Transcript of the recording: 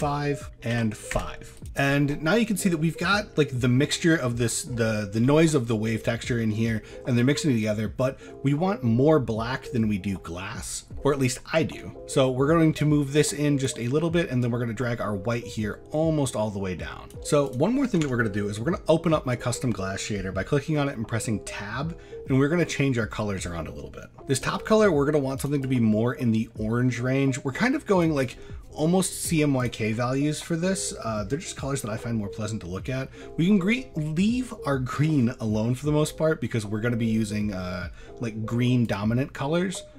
5, and 5. And now you can see that we've got like the mixture of this, the noise of the wave texture in here, and they're mixing together, but we want more black than we do glass, or at least I do. So we're going to move this in just a little bit, and then we're going to drag our white here almost all the way down. So one more thing that we're going to do is we're going to open up my custom glass shader by clicking on it and pressing tab, and we're going to change our colors around a little bit. This top color, we're going to want something to be more in the orange range. We're kind of going like almost CMYK values for this. They're just colors that I find more pleasant to look at. We can leave our green alone for the most part, because we're going to be using like green dominant colors.